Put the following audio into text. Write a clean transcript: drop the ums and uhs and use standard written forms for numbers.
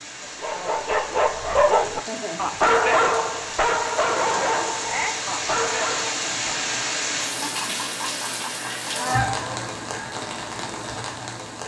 (no speech)